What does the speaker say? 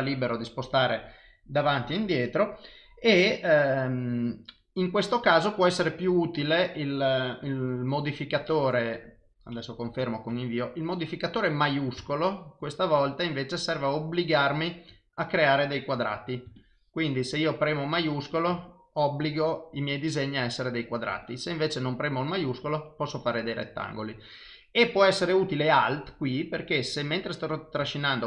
libero di spostare davanti e indietro, e in questo caso può essere più utile il modificatore, adesso confermo con invio, il modificatore maiuscolo. Questa volta invece serve a obbligarmi a creare dei quadrati, quindi se io premo maiuscolo obbligo i miei disegni a essere dei quadrati, se invece non premo il maiuscolo posso fare dei rettangoli. E può essere utile Alt qui, perché se mentre sto trascinando